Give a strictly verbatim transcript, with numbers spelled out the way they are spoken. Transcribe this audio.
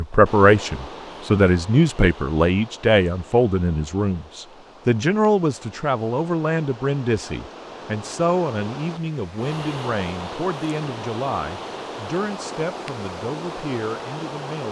preparation so that his newspaper lay each day unfolded in his rooms. The general was to travel overland to Brindisi, and so on an evening of wind and rain toward the end of July, Durrance stepped from the Dover pier into the mail